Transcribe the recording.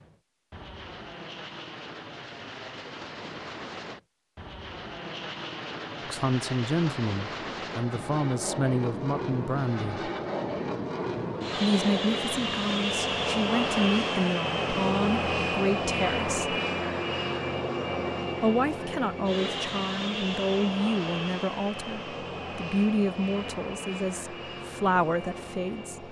Hunting gentlemen, and the farmers smelling of mutton brandy. In these magnificent gowns, she went to meet the mill upon a great terrace. A wife cannot always charm, and though you will never alter, the beauty of mortals is as flower that fades.